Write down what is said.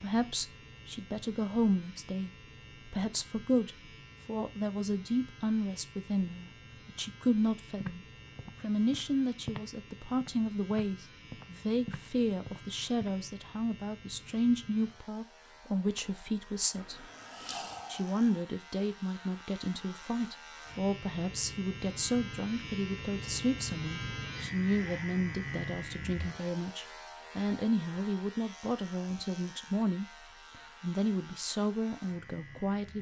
Perhaps she'd better go home next day, perhaps for good, for there was a deep unrest within her that she could not fathom, a premonition that she was at the parting of the ways, a vague fear of the shadows that hung about the strange new path on which her feet were set. She wondered if Dave might not get into a fight, or perhaps he would get so drunk that he would go to sleep somewhere. She knew that men did that after drinking very much, and anyhow he would not bother her until next morning, and then he would be sober and would go quietly